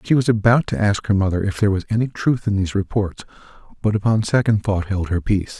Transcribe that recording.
She was about to ask her mother if there was any truth in these reports, but upon second thought held her peace.